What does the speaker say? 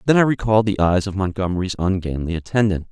Then I recalled the eyes of Montgomery's ungainly attendant.